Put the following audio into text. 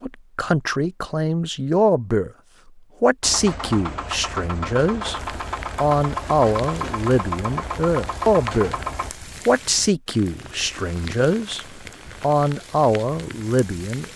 What country claims your birth? What seek ye, strangers, on our Libyan earth? Your birth. What seek ye, strangers, on our Libyan